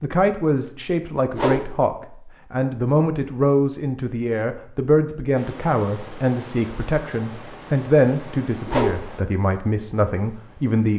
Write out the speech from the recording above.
The kite was shaped like a great hawk, and the moment it rose into the air the birds began to cower and seek protection, and then to disappear, that he might miss nothing, even the